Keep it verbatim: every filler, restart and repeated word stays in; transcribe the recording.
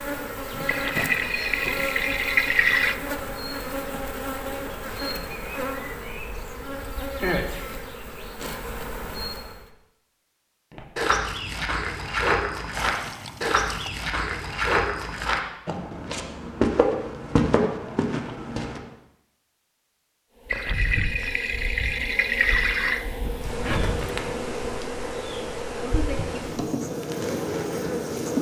Evet.